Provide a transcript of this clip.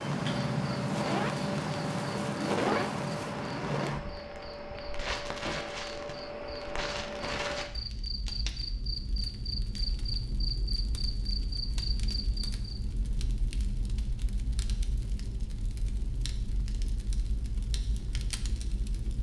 (no speech)